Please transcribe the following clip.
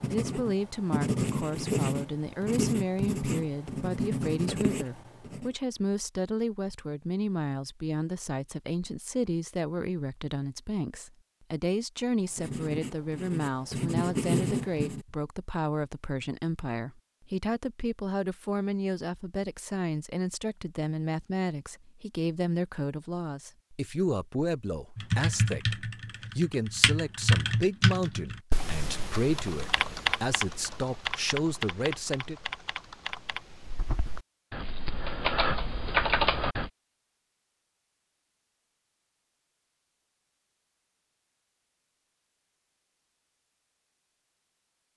It is believed to mark the course followed in the early Sumerian period by the Euphrates River, which has moved steadily westward many miles beyond the sites of ancient cities that were erected on its banks. A day's journey separated the river mouths when Alexander the Great broke the power of the Persian Empire. He taught the people how to form and use alphabetic signs and instructed them in mathematics. He gave them their code of laws. If you are Pueblo, Aztec, you can select some big mountain and pray to it, as its top shows the red scented.